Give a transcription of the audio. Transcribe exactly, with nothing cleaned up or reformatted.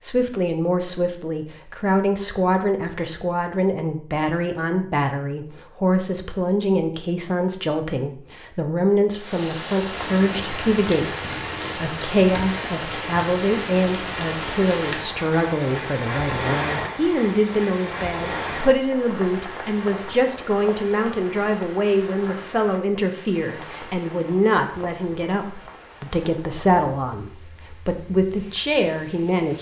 Swiftly and more swiftly, crowding squadron after squadron and battery on battery, horses plunging and caissons jolting, the remnants from the front surged through the gates, a chaos of cavalry and artillery struggling for the right of way. He undid the nosebag, put it in the boot, and was just going to mount and drive away when the fellow interfered and would not let him get up to get the saddle on. But with the chair, he managed